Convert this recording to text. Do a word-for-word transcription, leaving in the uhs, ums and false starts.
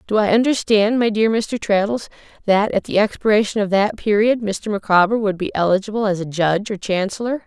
Do I understand, my dear Mister Traddles, that at the expiration of that period Mister Micawber would be eligible as a judge or chancellor?